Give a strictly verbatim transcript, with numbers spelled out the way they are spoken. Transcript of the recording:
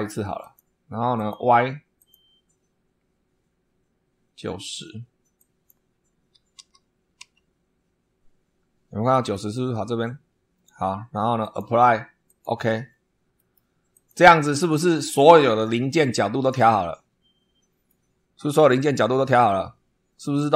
一次好了，然后呢 y 九十，有没有看到九十是不是好这边？好，然后呢 apply OK， 这样子是不是所有的零件角度都调好了？是不是所有零件角度都调好了？是不是都